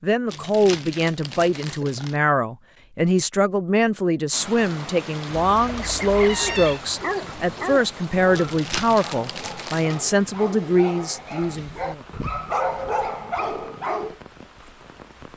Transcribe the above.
Then the cold began to bite into his marrow, and he struggled manfully to swim, taking long, slow strokes, at first comparatively powerful, by insensible degrees losing form.